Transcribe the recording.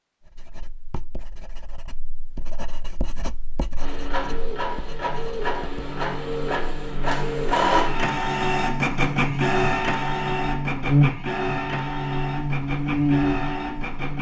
(no speech)